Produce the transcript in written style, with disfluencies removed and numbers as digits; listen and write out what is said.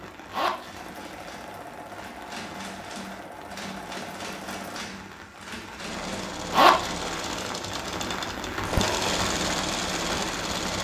(no speech)